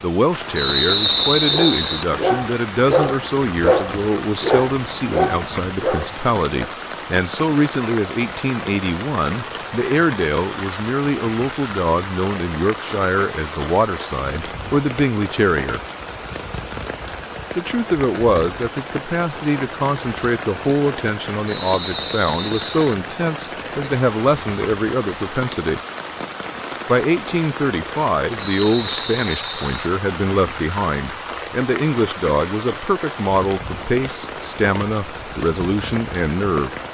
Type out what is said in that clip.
The Welsh Terrier is quite a new introduction that a dozen or so years ago was seldom seen outside the Principality, and so recently as 1881, the Airedale was merely a local dog known in Yorkshire as the Waterside or the Bingley Terrier. The truth of it was that the capacity to concentrate the whole attention on the object found was so intense as to have lessened every other propensity. By 1835, the old Spanish pointer had been left behind, and the English dog was a perfect model for pace, stamina, resolution, and nerve.